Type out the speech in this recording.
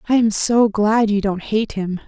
I am so glad you don't hate him.